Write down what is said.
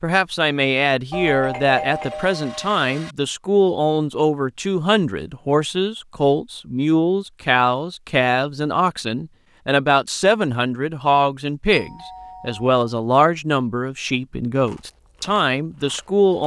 Perhaps I may add here that at the present time, the school owns over 200 horses, colts, mules, cows, calves, and oxen, and about 700 hogs and pigs, as well as a large number of sheep and goats. The school